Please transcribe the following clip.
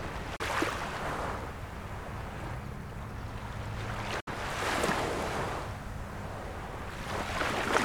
(no speech)